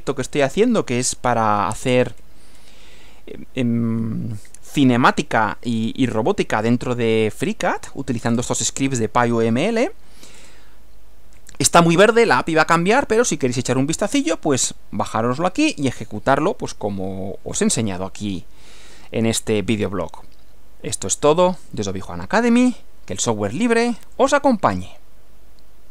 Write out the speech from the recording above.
que estoy haciendo, que es para hacer cinemática y robótica dentro de FreeCAD, utilizando estos scripts de PyOML. Está muy verde, la API va a cambiar, pero si queréis echar un vistacillo, pues bajároslo aquí y ejecutarlo, pues como os he enseñado aquí en este videoblog. Esto es todo desde Obi-Wan Academy, que el software libre os acompañe.